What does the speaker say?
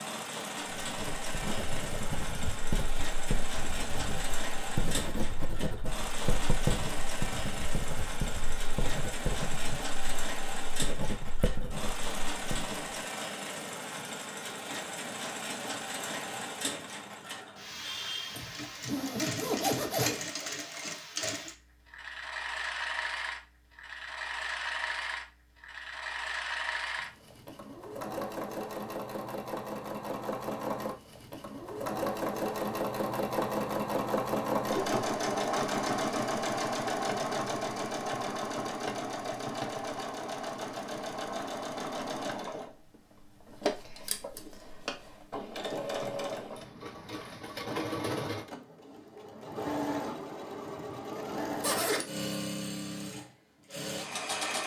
(no speech)